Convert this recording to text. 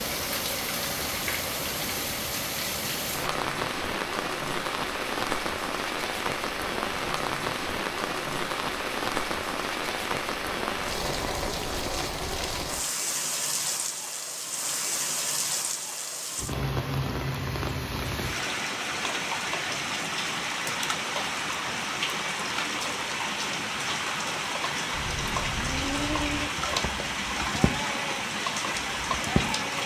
(no speech)